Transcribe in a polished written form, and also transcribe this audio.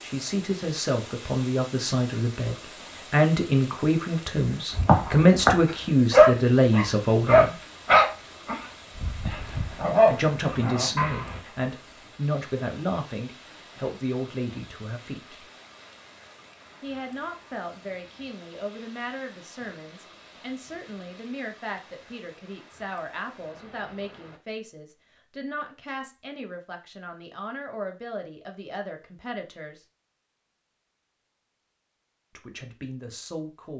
She seated herself upon the other side of the bed, and, in quavering tones, commenced to accuse the delays of old Ellen. I jumped up in dismay, and, not without laughing, helped the old lady to her feet. He had not felt very keenly over the matter of the sermons, and certainly the mere fact that Peter could eat sour apples without making faces did not cast any reflection on the honor or ability of the other competitors, which had been the sole cause